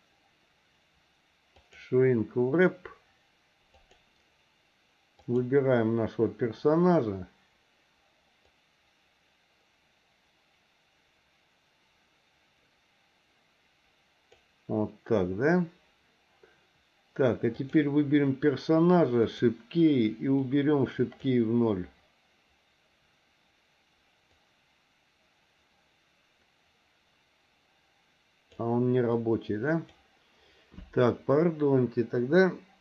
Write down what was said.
Shrink Wrap. Выбираем нашего персонажа. Вот так, да? Так, а теперь выберем персонажа, шипкей, и уберем шипкей в 0. А он не рабочий, да? Так, пардоньте, тогда